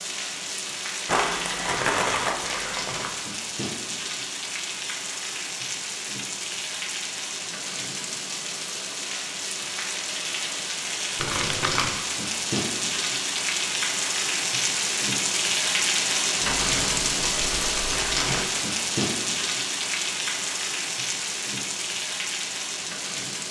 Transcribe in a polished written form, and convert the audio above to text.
(no speech)